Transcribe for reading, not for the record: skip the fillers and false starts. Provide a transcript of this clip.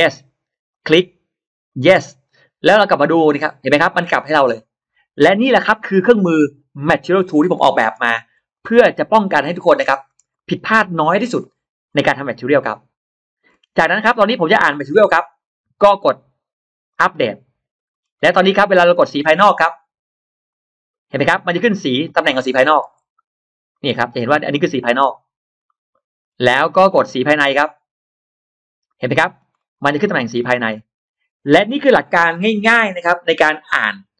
yes คลิก yes แล้วเรากลับมาดูนะครับเห็นไหมครับมันกลับให้เราเลยและนี่แหละครับคือเครื่องมือ Material Tool ที่ผมออกแบบมาเพื่อจะป้องกันให้ทุกคนนะครับผิดพลาดน้อยที่สุดในการทำ Material ครับจากนั้นครับตอนนี้ผมจะอ่าน Material ครับก็กดอัปเดตและตอนนี้ครับเวลาเรากดสีภายนอกครับเห็นไหมครับมันจะขึ้นสีตำแหน่งของสีภายนอกนี่ครับจะเห็นว่าอันนี้คือสีภายนอกแล้วก็กดสีภายในครับเห็นไหมครับมันจะขึ้นตำแหน่งสีภายในและนี่คือหลักการง่ายๆนะครับในการอ่าน